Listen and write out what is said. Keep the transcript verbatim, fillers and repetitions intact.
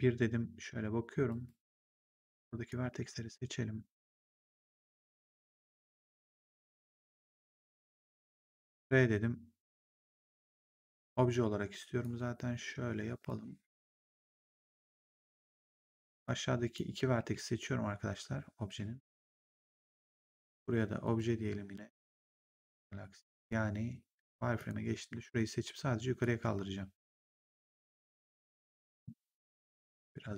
bir dedim. Şöyle bakıyorum. Buradaki vertexleri seçelim. R dedim. Obje olarak istiyorum zaten. Şöyle yapalım. Aşağıdaki iki vertex seçiyorum arkadaşlar objenin. Buraya da obje diyelim yine. Yani wireframe'e geçtiğimde şurayı seçip sadece yukarıya kaldıracağım. Biraz